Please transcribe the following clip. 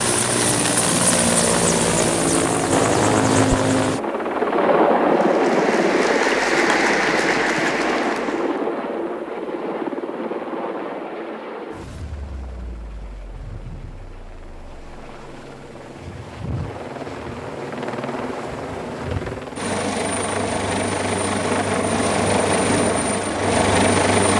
(no speech)